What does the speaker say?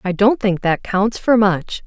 I don't think that counts for much.